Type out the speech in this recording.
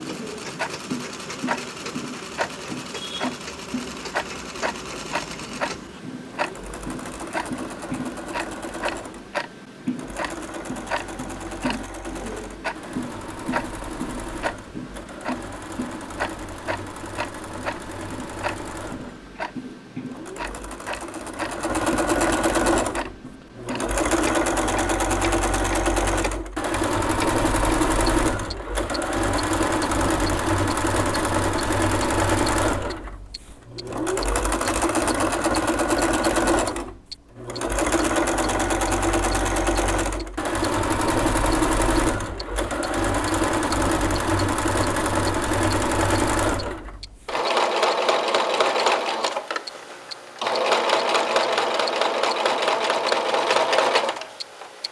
(no speech)